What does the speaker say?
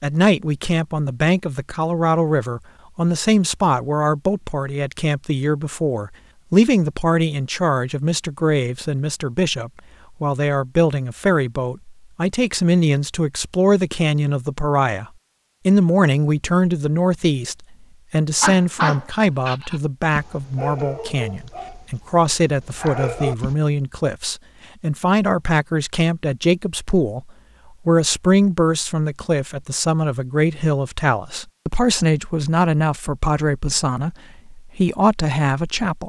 At night, we camp on the bank of the Colorado River on the same spot where our boat party had camped the year before, leaving the party in charge of Mr. Graves and Mr. Bishop while they are building a ferry boat. I take some Indians to explore the canyon of the Paria. In the morning, we turn to the northeast and descend from Kaibab to the back of Marble Canyon and cross it at the foot of the Vermilion Cliffs, and find our packers camped at Jacob's Pool, where a spring bursts from the cliff at the summit of a great hill of talus. The parsonage was not enough for Padre Passanha. He ought to have a chapel.